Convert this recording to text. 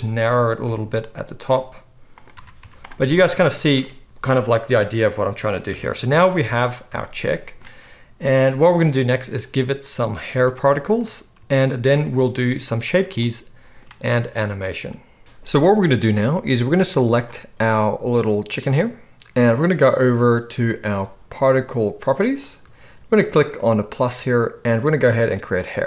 narrow it a little bit at the top. But you guys kind of see kind of like the idea of what I'm trying to do here. So now we have our check. And what we're going to do next is give it some hair particles, and then we'll do some shape keys and animation. So what we're going to do now is we're going to select our little chicken here, and we're going to go over to our particle properties. We're going to click on the plus here, and we're going to go ahead and create hair.